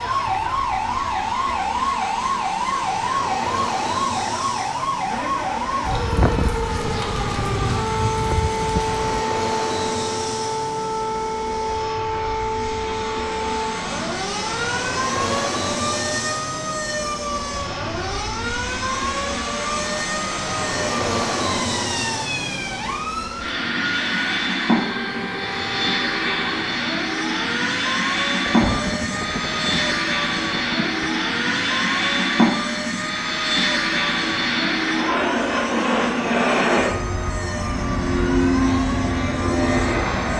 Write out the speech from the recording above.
(no speech)